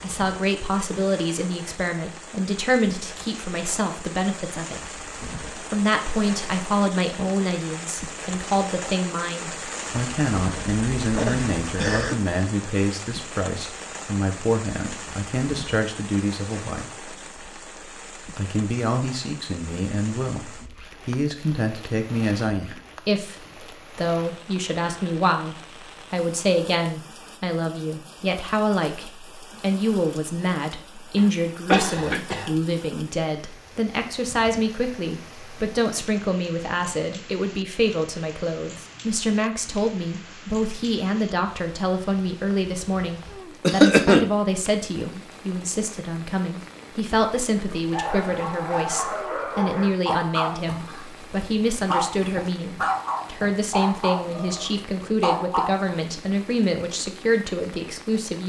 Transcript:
I saw great possibilities in the experiment and determined to keep for myself the benefits of it. From that point, I followed my own ideas and called the thing mine. I cannot, in reason or in nature, love the man who pays this price from my poor hand. I can discharge the duties of a wife. I can be all he seeks in me, and will. He is content to take me as I am. If, though, you should ask me why, I would say again, I love you. Yet how alike. And Ewell was mad, injured gruesomely, living dead. Then exorcise me quickly, but don't sprinkle me with acid. It would be fatal to my clothes. Mr. Max told me, both he and the doctor telephoned me early this morning, that in spite of all they said to you, you insisted on coming. He felt the sympathy which quivered in her voice, and it nearly unmanned him. But he misunderstood her meaning, and heard the same thing when his chief concluded with the government an agreement which secured to it the exclusive